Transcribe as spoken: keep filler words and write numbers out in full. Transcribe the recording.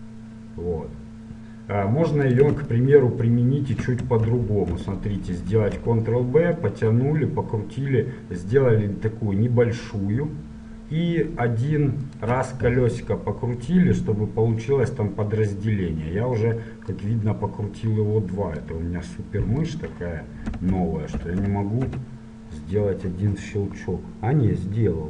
Вот. Можно ее, к примеру, применить и чуть по-другому. Смотрите, сделать контрол-бэ, потянули, покрутили, сделали такую небольшую. И один раз колесико покрутили, чтобы получилось там подразделение. Я уже, как видно, покрутил его два. Это у меня супер мышь такая новая, что я не могу сделать один щелчок. А не, сделал.